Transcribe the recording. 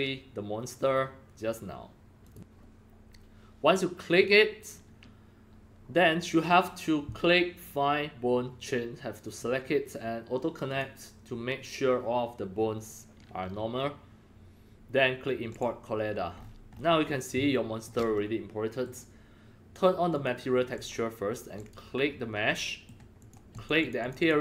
the monster just now. Once you click it, then you have to click find bone chain, have to select it and auto connect to make sure all of the bones are normal. Then click import Collada. Now you can see your monster already imported. Turn on the material texture first and click the mesh, click the empty area.